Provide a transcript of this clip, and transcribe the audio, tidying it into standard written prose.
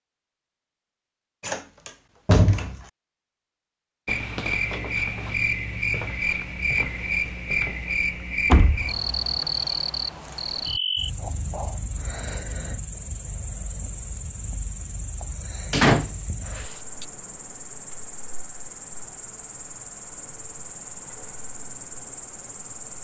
(no speech)